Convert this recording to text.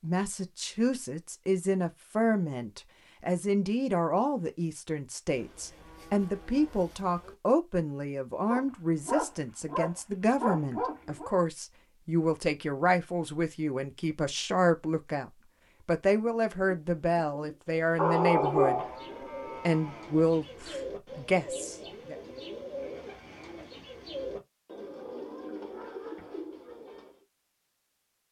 Massachusetts is in a ferment, as indeed are all the eastern states, and the people talk openly of armed resistance against the government. Of course, you will take your rifles with you and keep a sharp lookout, but they will have heard the bell if they are in the neighborhood, and will guess.